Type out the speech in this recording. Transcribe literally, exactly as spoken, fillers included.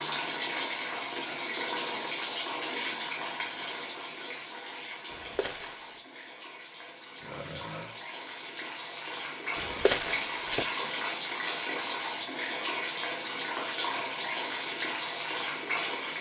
(no speech)